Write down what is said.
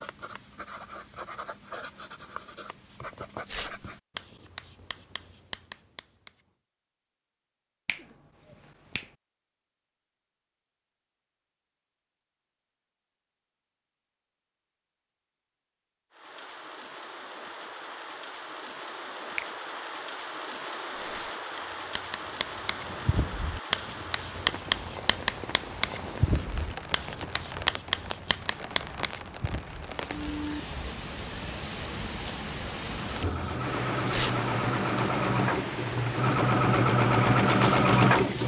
(no speech)